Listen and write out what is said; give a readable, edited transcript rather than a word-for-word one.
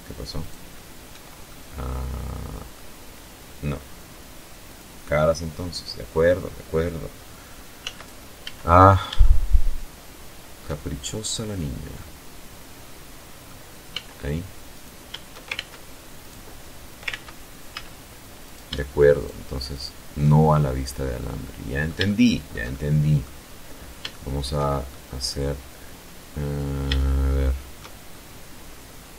¿Qué pasó? No. Caras entonces, de acuerdo. Caprichosa la niña. Ahí. De acuerdo, entonces no a la vista de alambre. Ya entendí. Vamos a hacer, a ver,